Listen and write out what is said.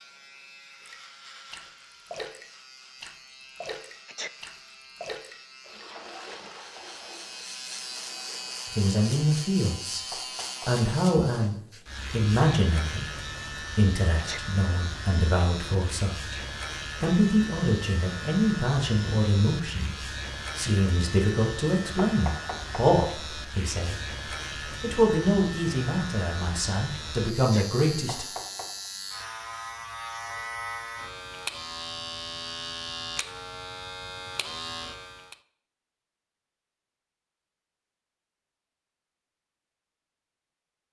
Things and in the fields, and how an imaginary intellect known and devoured for such can be the origin of any passion or emotion seems difficult to explain. For, he said, it will be no easy matter, my son, to become the greatest.